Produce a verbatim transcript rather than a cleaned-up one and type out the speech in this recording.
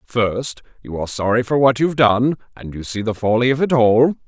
First, you are sorry for what you've done, and you see the folly of it all.